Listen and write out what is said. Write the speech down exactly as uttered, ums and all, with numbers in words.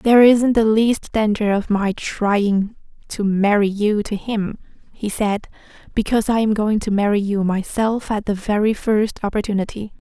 "There isn't the least danger of my trying to marry you to him," he said, "because I am going to marry you myself at the very first opportunity."